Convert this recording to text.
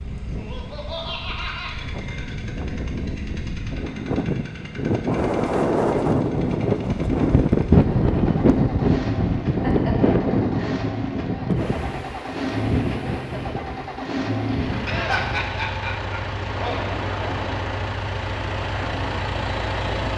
(no speech)